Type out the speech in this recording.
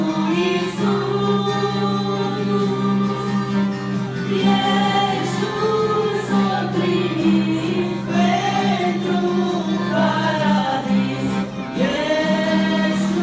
(no speech)